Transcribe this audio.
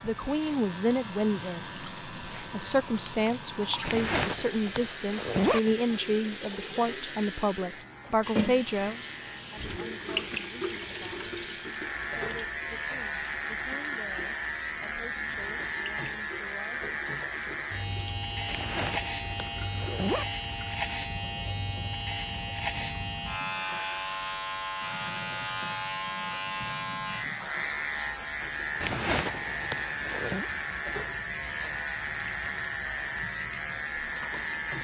The Queen was then at Windsor, a circumstance which placed a certain distance between the intrigues of the court and the public. Barkilphedro